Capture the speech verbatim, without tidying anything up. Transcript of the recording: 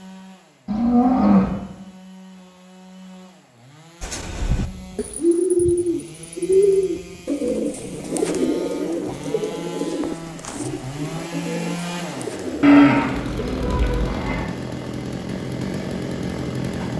(no speech)